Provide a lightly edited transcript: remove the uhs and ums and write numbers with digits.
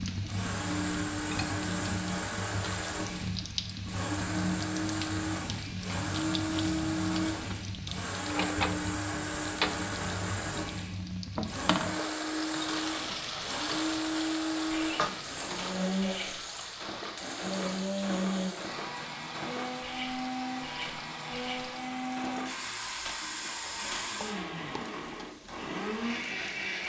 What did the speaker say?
(no speech)